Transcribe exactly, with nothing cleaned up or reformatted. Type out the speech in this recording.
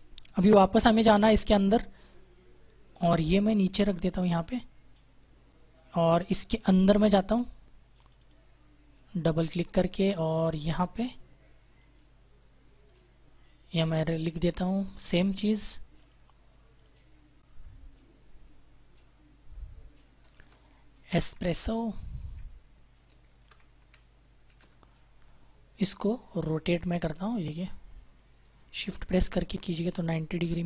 अभी वापस हमें जाना है इसके अंदर, और ये मैं नीचे रख देता हूँ यहाँ पे, और इसके अंदर मैं जाता हूँ डबल क्लिक करके, और यहाँ पे यह मैं लिख देता हूँ सेम चीज़। एस्प्रेसो, इसको रोटेट मैं करता हूँ, देखिए शिफ्ट प्रेस करके कीजिएगा तो नाइन्टी डिग्री